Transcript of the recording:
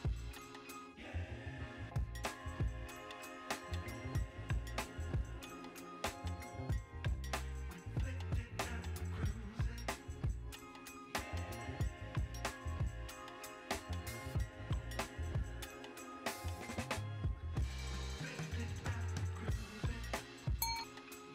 (no speech)